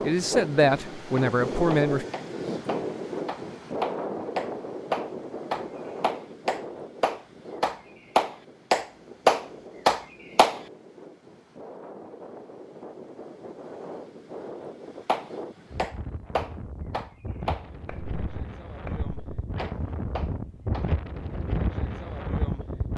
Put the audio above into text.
It is said that, whenever a poor man